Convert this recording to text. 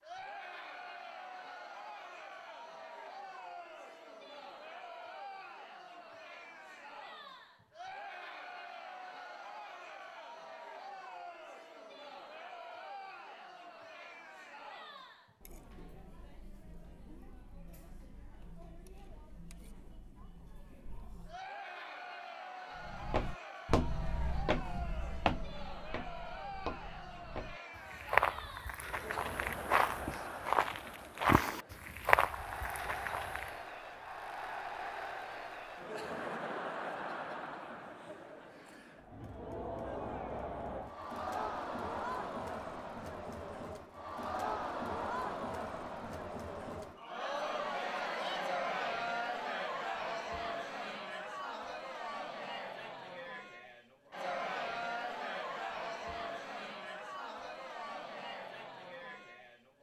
(no speech)